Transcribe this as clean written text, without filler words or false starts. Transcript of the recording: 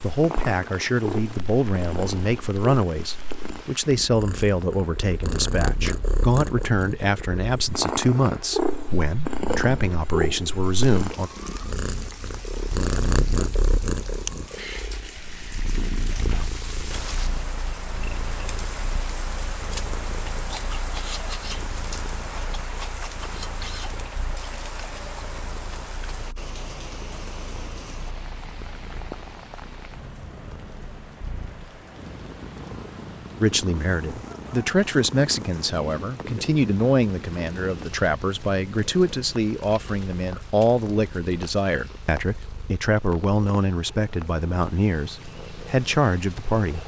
The whole pack are sure to leave the bolder animals and make for the runaways, which they seldom fail to overtake and dispatch. Gaunt returned after an absence of 2 months, when trapping operations were resumed on richly merited. The treacherous Mexicans, however, continued annoying the commander of the trappers by gratuitously offering the men all the liquor they desired. Patrick, a trapper well known and respected by the mountaineers, had charge of the party.